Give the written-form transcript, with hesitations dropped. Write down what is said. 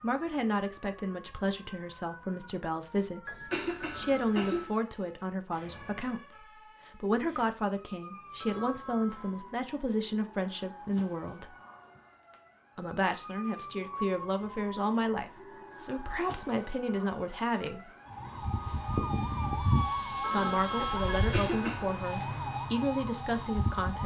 Margaret had not expected much pleasure to herself from Mr. Bell's visit. She had only looked forward to it on her father's account. But when her godfather came, she at once fell into the most natural position of friendship in the world. I'm a bachelor and have steered clear of love affairs all my life, so perhaps my opinion is not worth having. Found Margaret with a letter open before her, eagerly discussing its contents.